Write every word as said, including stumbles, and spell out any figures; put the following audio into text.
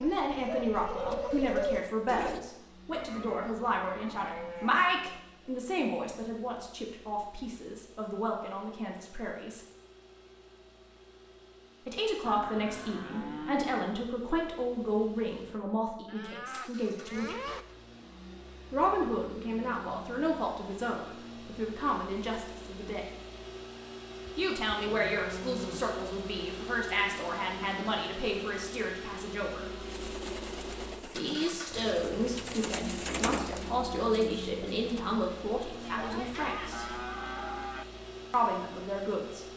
And then Anthony Rockwell, who never cared for bells, went to the door of his library and shouted, "Mike!" in the same voice that had once chipped off pieces of the welkin on the Kansas prairies. At eight o'clock the next evening, Aunt Ellen took her quaint old gold ring from a moth-eaten case and gave it to Richard. Robin Hood became an outlaw through no fault of his own, but through the common injustice of the day. You tell me where your exclusive circles would be if the first Astor hadn't had the money to pay for his steerage passage over. These stones, he said, must have cost your ladyship an income of forty thousand francs. Robbing them of their goods,